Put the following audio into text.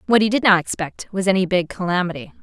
What he did not expect was any big calamity.